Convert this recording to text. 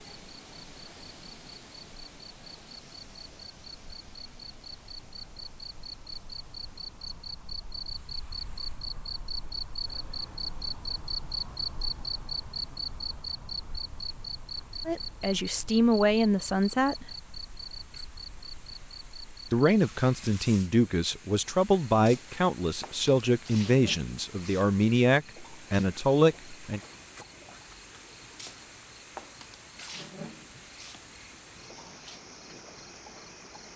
As you steam away in the sunset? The reign of Constantine Ducas was troubled by countless Seljuk invasions of the Armeniac, Anatolic, and